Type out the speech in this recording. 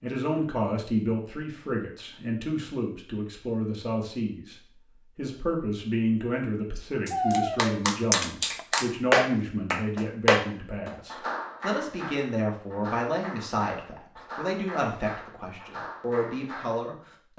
At his own cost he built 3 frigates and 2 sloops to explore the South Seas, his purpose being to enter the Pacific through the Strait of Magellan, which no Englishman had yet ventured to pass. Let us begin, therefore, by laying aside facts, for they do not affect the question, or a deep color,